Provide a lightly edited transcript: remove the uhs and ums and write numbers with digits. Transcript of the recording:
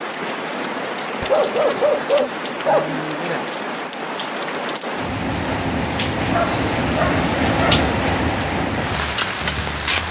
(no speech)